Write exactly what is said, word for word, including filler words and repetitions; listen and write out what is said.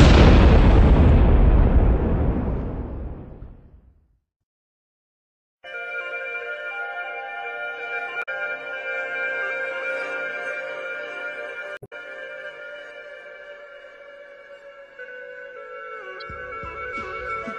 (no speech)